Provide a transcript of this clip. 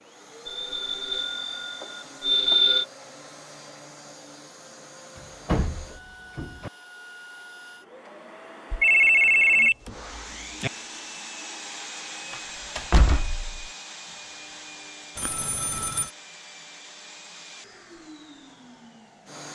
(no speech)